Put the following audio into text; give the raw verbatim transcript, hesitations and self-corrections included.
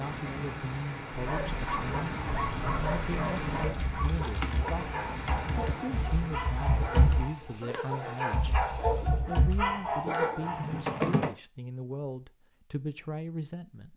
After looking forward to the time when I feel I can get nearly but typical human pride gives of their own age. They realize that it would be the most foolish thing in the world to betray resentment.